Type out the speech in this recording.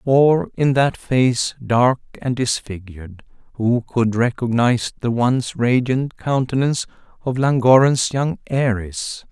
or in that face dark and disfigured, who could recognize the once radiant countenance of Llangorren's young heiress?